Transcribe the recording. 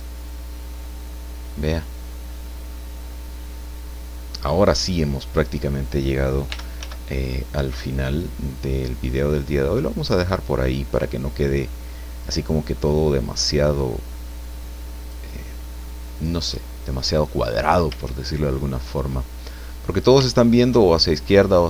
Vea. Ahora sí hemos prácticamente llegado al final del video del día de hoy. Lo vamos a dejar por ahí para que no quede así como que todo demasiado no sé, demasiado cuadrado, por decirlo de alguna forma, porque todos están viendo o hacia izquierda o